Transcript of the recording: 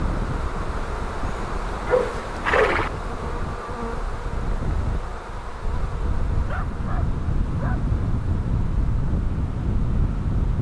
(no speech)